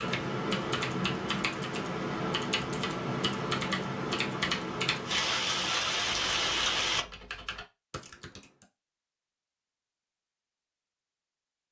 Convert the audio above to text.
(no speech)